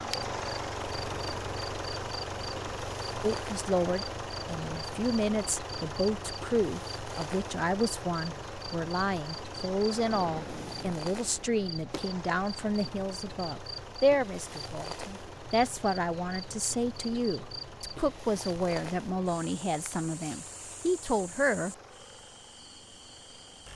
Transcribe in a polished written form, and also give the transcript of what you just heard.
The boat was lowered, and in a few minutes the boat's crew, of which I was one, were lying, clothes and all, in a little stream that came down from the hills above. There, Mr. Bolton, that's what I wanted to say to you. Cook was aware that Maloney had some of them. He told her